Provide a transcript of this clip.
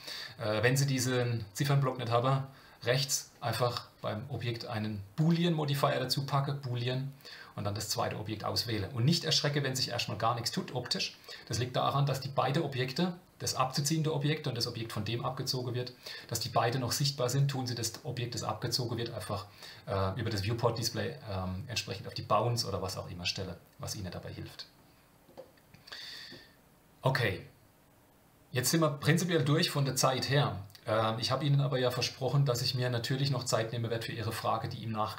Wenn Sie diesen Ziffernblock nicht haben, rechts einfach beim Objekt einen Boolean-Modifier dazu packen, Boolean, und dann das zweite Objekt auswählen. Und nicht erschrecken, wenn sich erstmal gar nichts tut optisch. Das liegt daran, dass die beiden Objekte, das abzuziehende Objekt und das Objekt, von dem abgezogen wird, dass die beide noch sichtbar sind. Tun Sie das Objekt, das abgezogen wird, einfach über das Viewport-Display entsprechend auf die Bounds oder was auch immer stellen, was Ihnen dabei hilft. Okay, jetzt sind wir prinzipiell durch von der Zeit her. Ich habe Ihnen aber ja versprochen, dass ich mir natürlich noch Zeit nehmen werde für Ihre Frage, die im Nachgang